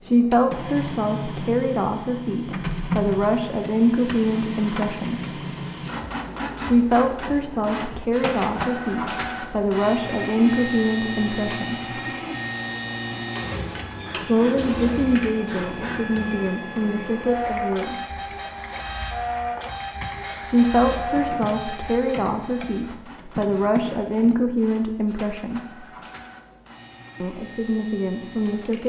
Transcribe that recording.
She felt herself carried off her feet by the rush of incoherent impressions. She felt herself carried off her feet by the rush of incoherent impressions. Slowly disengaging significance from the thicket of words. She felt herself carried off her feet by the rush of incoherent impressions. Significance from the thicket